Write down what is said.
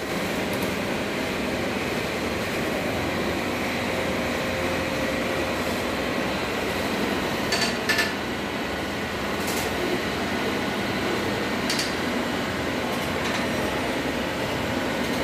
(no speech)